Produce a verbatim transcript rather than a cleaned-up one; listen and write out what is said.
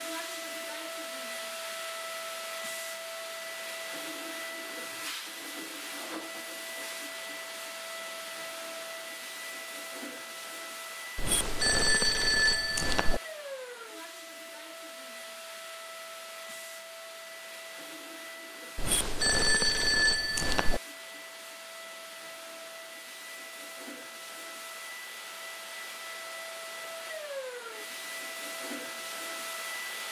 (no speech)